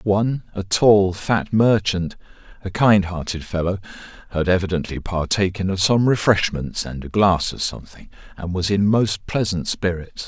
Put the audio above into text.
One, a tall, fat merchant, a kind-hearted fellow, had evidently partaken of some refreshments and a glass of something, and was in most pleasant spirits.